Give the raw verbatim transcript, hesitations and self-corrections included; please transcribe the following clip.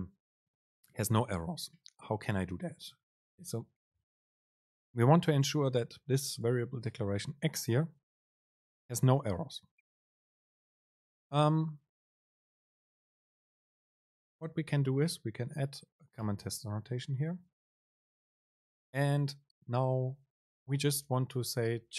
has no errors. How can I do that? So we want to ensure that this variable declaration x here has no errors. Um, what we can do is we can add a common test annotation here. And now we just want to say